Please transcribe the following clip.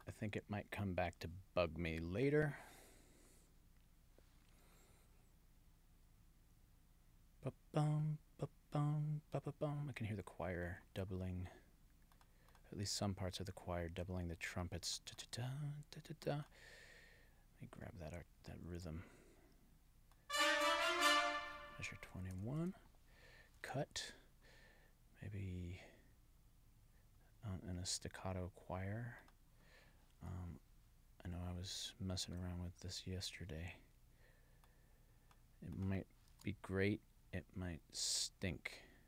I think it might come back to bug me later. Ba-bum, ba-bum, ba-ba-bum. I can hear the choir doubling, at least some parts of the choir doubling the trumpets. Da-da-da, da-da-da. Let me grab that rhythm. Measure 21. Cut. Maybe in a staccato choir. I know I was messing around with this yesterday. It might be great. It might stink.